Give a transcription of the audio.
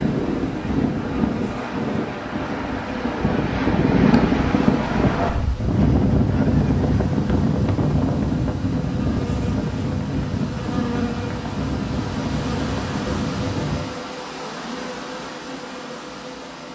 (no speech)